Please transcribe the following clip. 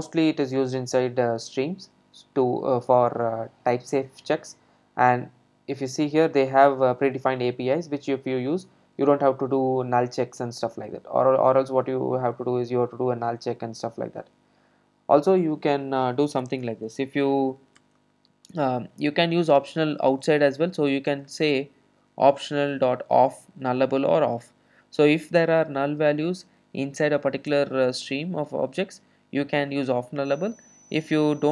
Mostly it is used inside streams for type safe checks, and if you see here, they have predefined APIs which if you use, you don't have to do null checks and stuff like that, or else what you have to do is you have to do a null check and stuff like that. Also you can do something like this. If you can use optional outside as well, so you can say optional.off nullable or off. So if there are null values inside a particular stream of objects, you can use off nullable. If you don't